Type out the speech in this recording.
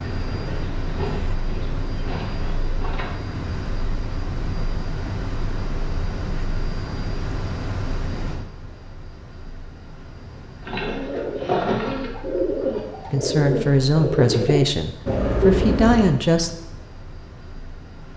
Concerned for his own preservation, for if he die unjustly,